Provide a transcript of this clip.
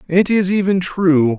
It is even true